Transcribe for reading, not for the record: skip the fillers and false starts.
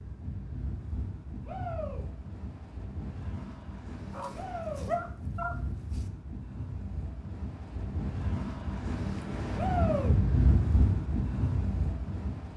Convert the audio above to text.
(no speech)